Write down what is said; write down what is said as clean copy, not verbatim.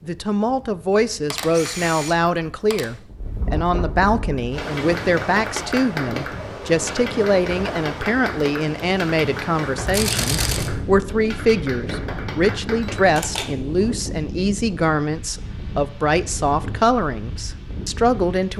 The tumult of voices rose now loud and clear, and on the balcony, and with their backs to him, gesticulating and apparently in animated conversation, were 3 figures, richly dressed in loose and easy garments of bright soft colorings, struggled into